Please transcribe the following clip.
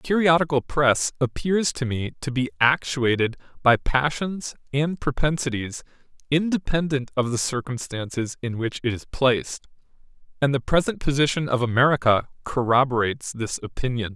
Periodical press appears to me to be actuated by passions and propensities independent of the circumstances in which it is placed, and the present position of America corroborates this opinion.